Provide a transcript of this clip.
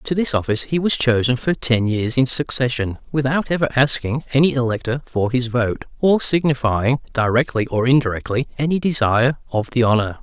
To this office he was chosen for 10 years in succession, without ever asking any elector for his vote, or signifying, directly or indirectly, any desire of the honour.